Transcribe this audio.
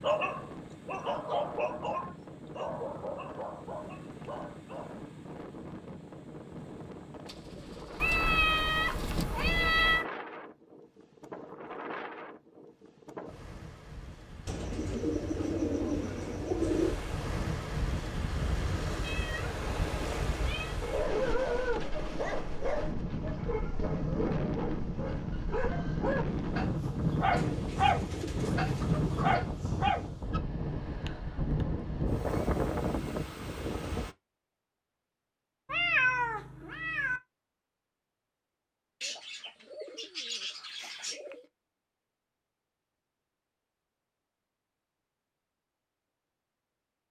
(no speech)